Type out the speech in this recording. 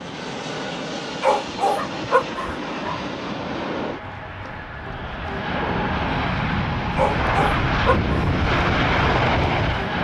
(no speech)